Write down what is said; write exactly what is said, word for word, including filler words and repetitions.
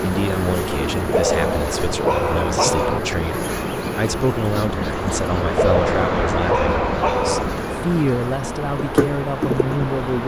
Indeed, on one occasion, this happened in Switzerland when I was asleep in a train. I had spoken aloud to her and set all my fellow travelers laughing. Fear lest thou be carried up on the innumerable